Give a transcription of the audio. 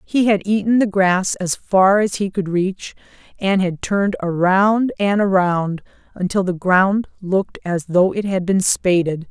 He had eaten the grass as far as he could reach, and had turned around and around until the ground looked as though it had been spaded.